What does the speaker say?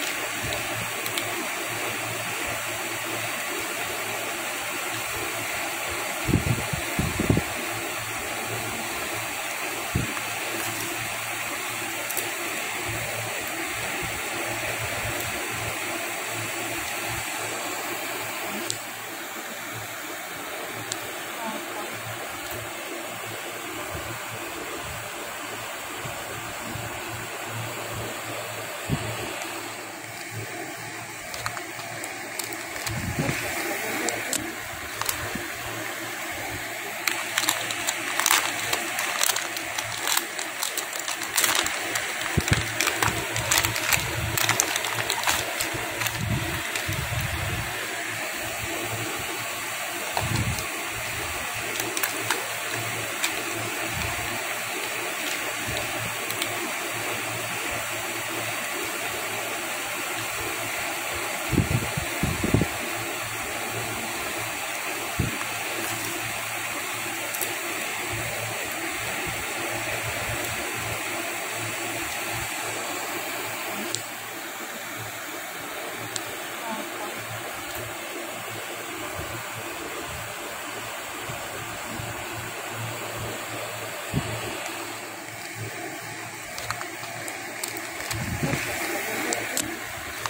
(no speech)